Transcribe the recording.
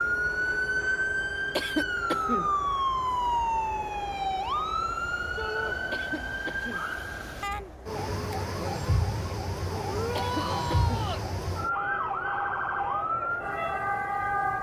(no speech)